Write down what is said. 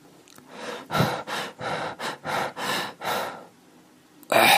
(no speech)